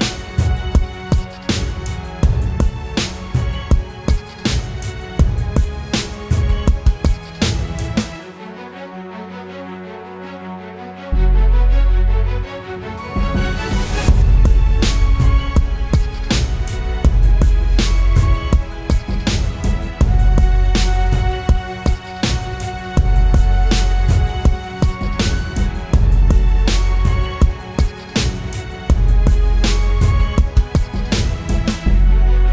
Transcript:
(no speech)